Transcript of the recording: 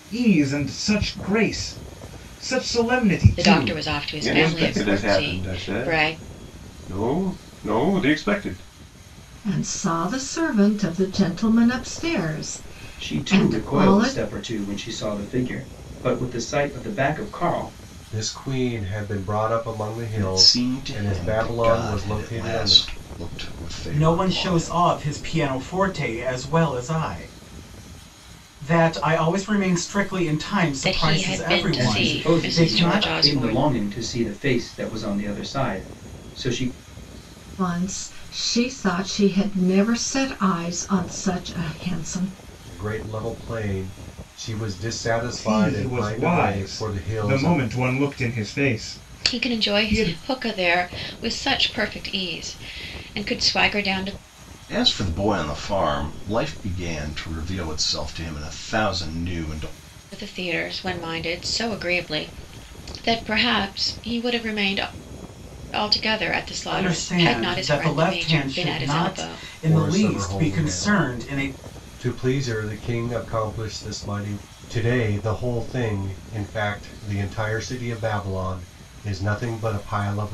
ease and such grace. Such solemnity, The doctor was off to his family at Portsea. Bragg. No, they expected. And saw the servant of the gentleman upstairs. She too recoiled a step or two when she saw the figure, but with the sight of the back of Carl. This queen had been brought up among the hills, and as Babylon was located on the... No one shows off his pianoforte as well as I. That I always remain strictly in time surprises everyone. They cannot explain the longing to see the face that was on the other side. So she... Once, she thought she had never set eyes on such a handsome... great level plain. She was dissatisfied and was wise for the hills. The moment one looked in his face. He could enjoy his hookah there with such perfect ease, and could swagger down to... As for the boy on the farm, life began to reveal itself to him in 1,000 new and... With the theaters, when minded so agreeably, that perhaps he would have remained altogether at the Slaughters had not his friend the Major been at his elbow. In the least be concerned in a... To please her, the king accomplished this mighty... Today, the whole thing, in fact, the entire city of Babylon, is nothing but a pile of